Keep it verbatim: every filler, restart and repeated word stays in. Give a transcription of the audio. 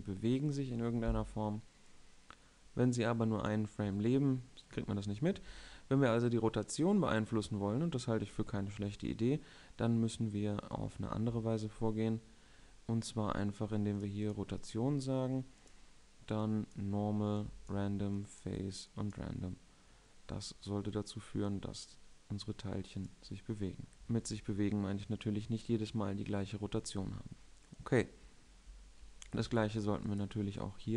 bewegen sich in irgendeiner Form. Wenn sie aber nur einen Frame leben, kriegt man das nicht mit. Wenn wir also die Rotation beeinflussen wollen, und das halte ich für keine schlechte Idee, dann müssen wir auf eine andere Weise vorgehen. Und zwar einfach, indem wir hier Rotation sagen, dann Normal, Random, Phase und Random. Das sollte dazu führen, dass unsere Teilchen sich bewegen. Mit sich bewegen meine ich natürlich nicht jedes Mal die gleiche Rotation haben. Okay, das gleiche sollten wir natürlich auch hier